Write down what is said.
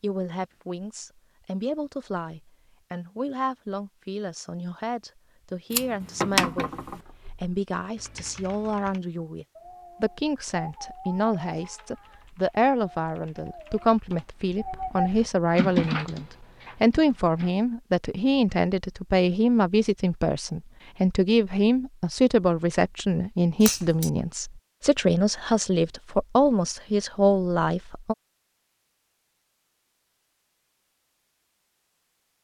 You will have wings and be able to fly, and will have long feelers on your head to hear and to smell with, and big eyes to see all around you with. The king sent, in all haste, the Earl of Arundel to compliment Philip on his arrival in England, and to inform him that he intended to pay him a visit in person, and to give him a suitable reception in his dominions. Citrinus has lived for almost his whole life